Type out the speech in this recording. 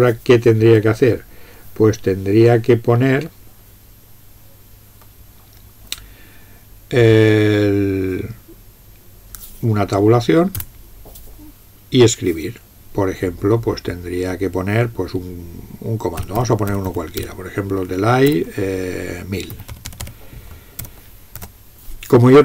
Ahora, ¿qué tendría que hacer? Pues tendría que poner una tabulación y escribir. Por ejemplo, pues tendría que poner pues un comando. Vamos a poner uno cualquiera, por ejemplo delay 1000. Como yo